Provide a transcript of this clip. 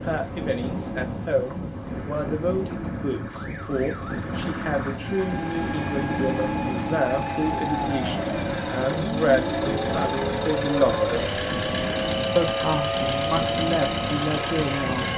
Her evenings at home were devoted to books, for she had the true New England woman's desire for education, and read from study for the love of it. Her first husband, much less deliberate,